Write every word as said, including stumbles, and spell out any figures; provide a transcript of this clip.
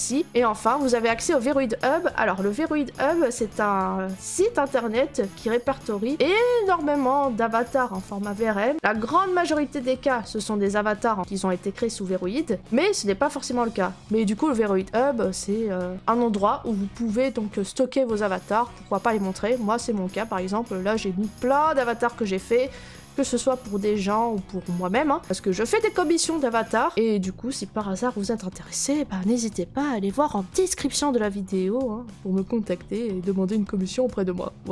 ici. Et enfin, vous avez accès au Veroid Hub. Alors, le Veroid Hub, c'est un site internet qui répertorie énormément d'avatars en format V R M. La grande majorité des cas, ce sont des avatars qui ont été créés sous Veroid, mais ce n'est pas forcément le cas. Mais du coup, le Veroid Hub, c'est euh, un endroit où vous pouvez donc stocker vos avatars. Pourquoi pas les montrer? Moi, c'est mon cas, par exemple. Là, j'ai mis plein d'avatars que j'ai fait, que ce soit pour des gens ou pour moi-même, hein, parce que je fais des commissions d'avatars, et du coup, si par hasard vous êtes intéressé, bah, n'hésitez pas à aller voir en description de la vidéo, hein, pour me contacter et demander une commission auprès de moi.